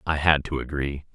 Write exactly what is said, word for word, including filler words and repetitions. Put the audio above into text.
I had to agree.